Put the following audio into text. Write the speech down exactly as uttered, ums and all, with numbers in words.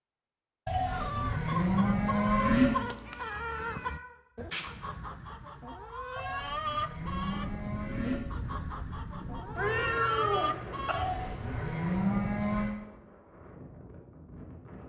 (no speech)